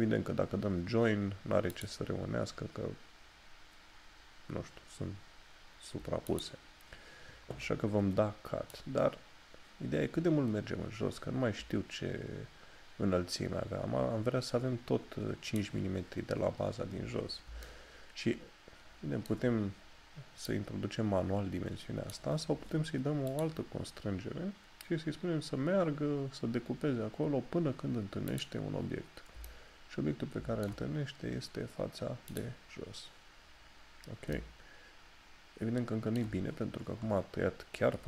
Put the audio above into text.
Evident că dacă dăm join, n-are ce să reunească, că, nu știu, sunt suprapuse. Așa că vom da cut. Dar ideea e cât de mult mergem în jos, că nu mai știu ce înălțime aveam. Am vrea să avem tot 5 mm de la baza din jos. Și putem să introducem manual dimensiunea asta sau putem să-i dăm o altă constrângere și să-i spunem să meargă, să decupeze acolo până când întâlnește un obiect. Și obiectul pe care îl întâlnește este fața de jos. Ok? Evident că încă nu e bine, pentru că acum a tăiat chiar